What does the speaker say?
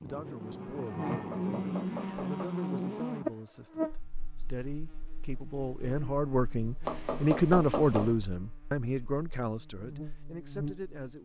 The doctor was poorly, and the gunner was a valuable assistant. Steady, capable, and hard-working, and he could not afford to lose him. He had grown callous to it and accepted it as it